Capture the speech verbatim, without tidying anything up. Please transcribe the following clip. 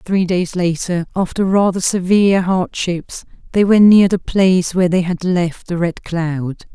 Three days later, after rather severe hardships, they were near the place where they had left the Red Cloud.